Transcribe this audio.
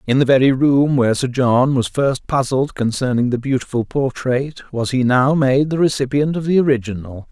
In the very room where Sir John was first puzzled concerning the beautiful portrait was he now made the recipient of the original.